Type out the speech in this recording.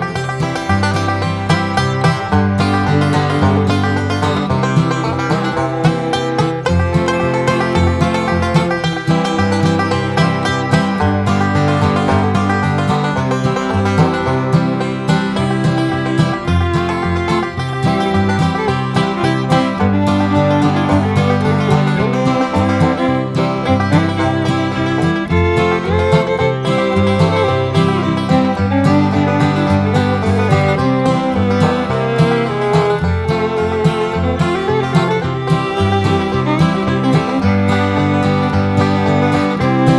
(no speech)